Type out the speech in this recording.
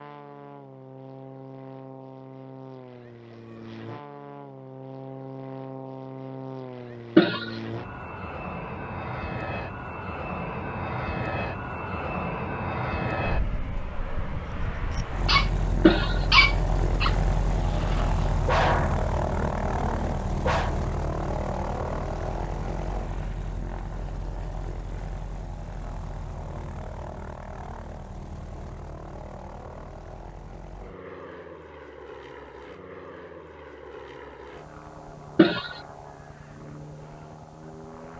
(no speech)